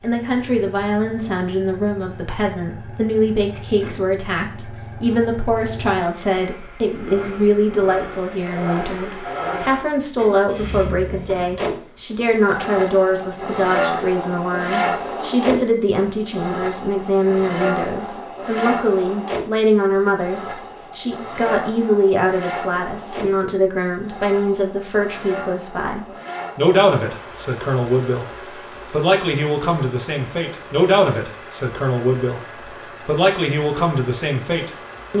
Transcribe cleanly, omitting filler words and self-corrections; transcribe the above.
In the country, the violins sounded in the room of the peasant. The newly baked cakes were attacked. Even the poorest child said, "It is really delightful here in winter." Catherine stole out before break of day. She dared not try the doors lest the dog should raise an alarm. She visited the empty chambers and examined their windows. And luckily, lighting on her mother's, she got easily out of its lattice and onto the ground by means of the fir tree close by. "No doubt of it," said Colonel Woodville. "But likely he will come to the same fate." "No doubt of it," said Colonel Woodville. "But likely he will come to the same fate."